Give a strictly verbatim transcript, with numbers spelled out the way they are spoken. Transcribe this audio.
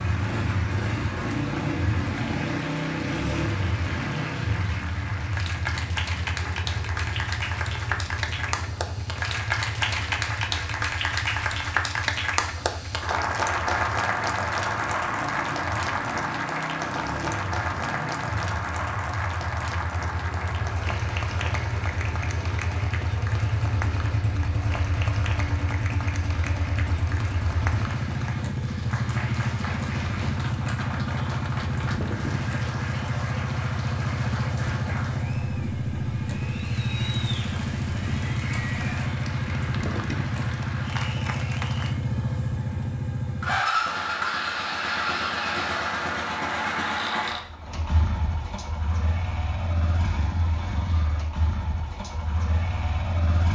(no speech)